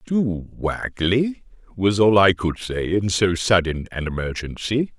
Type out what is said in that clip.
"Do waggly," was all I could say in so sudden an emergency.